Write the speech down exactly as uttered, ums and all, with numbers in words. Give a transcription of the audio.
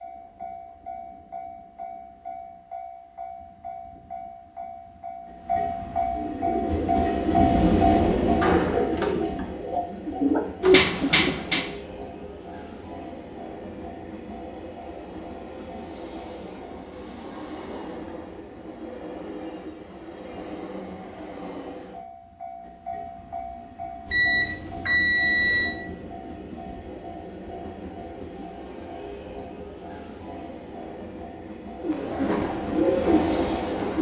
(no speech)